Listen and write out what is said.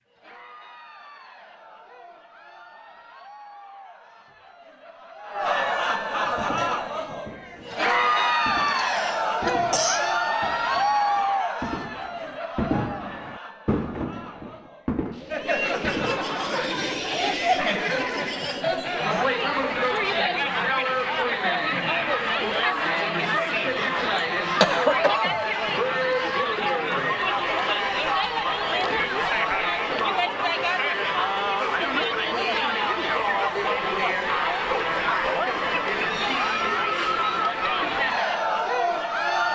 (no speech)